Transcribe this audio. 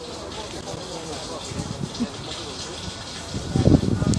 (no speech)